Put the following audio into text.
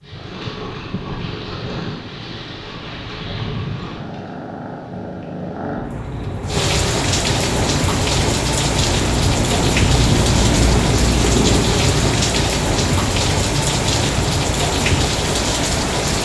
(no speech)